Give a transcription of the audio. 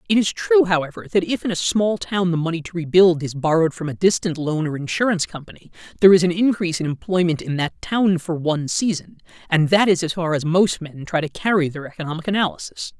It is true, however, that if in a small town the money to rebuild is borrowed from a distant loan or insurance company, there is an increase in employment in that town for one season, and that is as far as most men try to carry their economic analysis.